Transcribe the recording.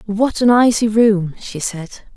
"What an icy room," she said.